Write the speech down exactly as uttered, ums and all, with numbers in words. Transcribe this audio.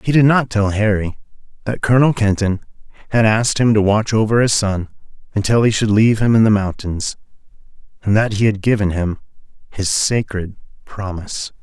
He did not tell Harry that Colonel Kenton had asked him to watch over his son until he should leave him in the mountains, and that he had given him his sacred promise.